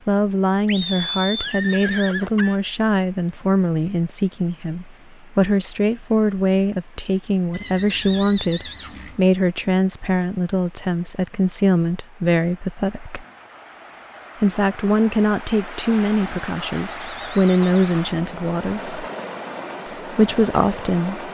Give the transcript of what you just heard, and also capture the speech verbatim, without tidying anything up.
Love lying in her heart had made her a little more shy than formerly in seeking him, but her straightforward way of taking whatever she wanted made her transparent little attempts at concealment very pathetic. In fact, one cannot take too many precautions when in those enchanted waters, which was often